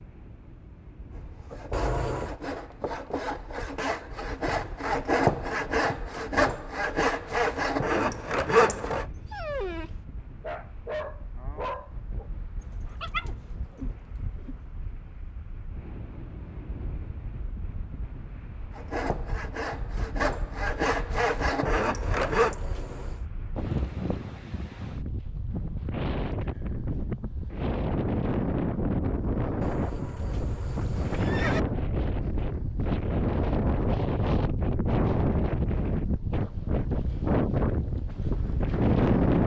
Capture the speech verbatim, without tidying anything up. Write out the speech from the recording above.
(no speech)